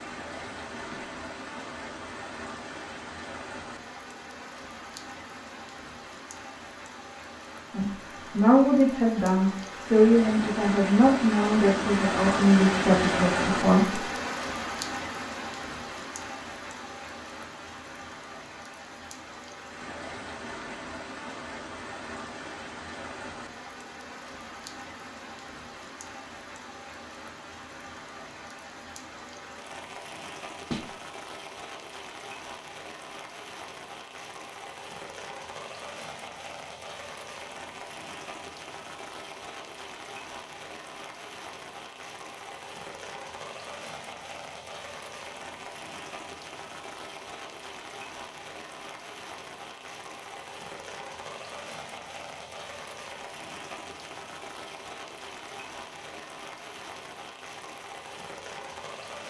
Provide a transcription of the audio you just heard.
Nor would it have done so even if I had not known that he had opened these chapters before.